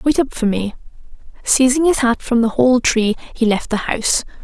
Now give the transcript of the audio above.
Wait up for me." Seizing his hat from the hall tree, he left the house.